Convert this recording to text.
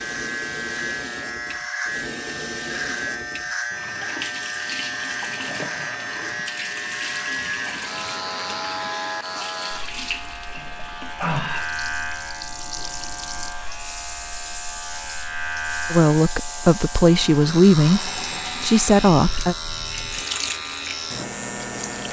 Well, look of the place she was leaving, she set off.